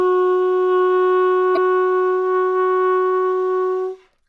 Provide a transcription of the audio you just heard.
(no speech)